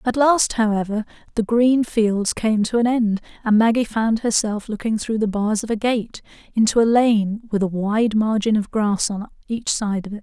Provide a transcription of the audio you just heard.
At last, however, the green fields came to an end, and Maggie found herself looking through the bars of a gate into a lane with a wide margin of grass on each side of it.